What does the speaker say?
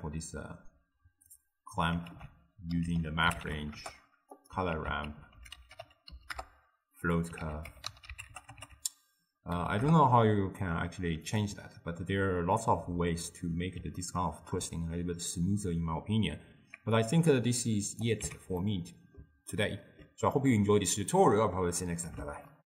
for this clamp using the map range, color ramp, float curve. I don't know how you can actually change that, but there are lots of ways to make this kind of twisting a little bit smoother in my opinion. But I think this is it for me today. So I hope you enjoyed this tutorial. I'll probably see you next time. Bye bye.